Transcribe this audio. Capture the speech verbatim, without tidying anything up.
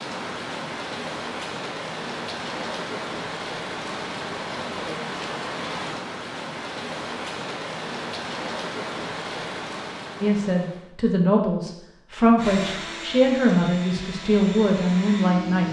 He said to the nobles, from which she and her mother used to steal wood on moonlight nights.